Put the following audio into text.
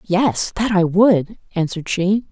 "Yes, that I would," answered she.